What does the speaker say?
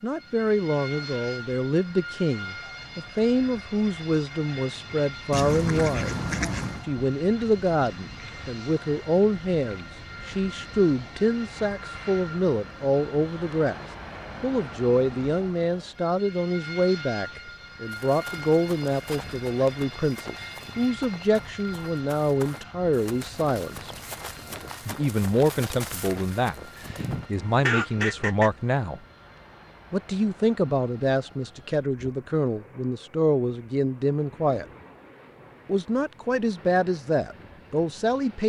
Not very long ago there lived a king, the fame of whose wisdom was spread far and wide. She went into the garden, and with her own hands she strewed 10 sacks full of millet all over the grass. Full of joy, the young man started on his way back and brought the golden apple to the lovely princess, whose objections were now entirely silenced. Even more contemptible than that is my making this remark now. "What do you think about it?" asked Mr. Kettridge of the colonel, when the store was again dim and quiet. It was not quite as bad as that, though Sally paid